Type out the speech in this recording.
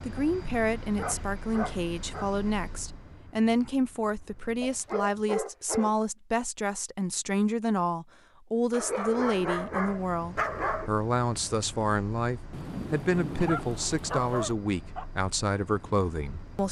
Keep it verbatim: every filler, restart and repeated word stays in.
The green parrot in its sparkling cage followed next, and then came forth the prettiest, liveliest, smallest, best-dressed, and stranger than all, oldest little lady in the world. Her allowance thus far in life had been a pitiful six dollars a week outside of her clothing.